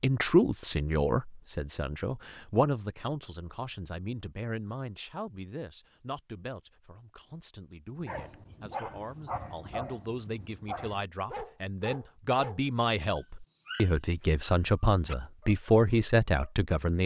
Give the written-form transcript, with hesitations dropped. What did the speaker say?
"In truth, señor," said Sancho, "one of the counsels and cautions I mean to bear in mind shall be this, not to belch, for I'm constantly doing it. As for arms, I'll handle those they give me till I drop, and then God be my help." Quixote gave Sancho Panza before he set out to govern the